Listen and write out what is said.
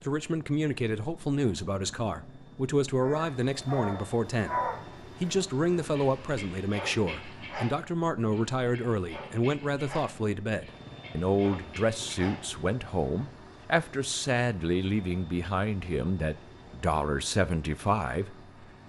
to Richmond communicated hopeful news about his car, which was to arrive the next morning before 10. He'd just ring the fellow up presently to make sure, and Dr. Martineau retired early and went rather thoughtfully to bed. In old dress suits went home, after sadly leaving behind him that $1.75